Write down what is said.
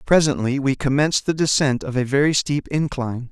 Presently we commenced the descent of a very steep incline.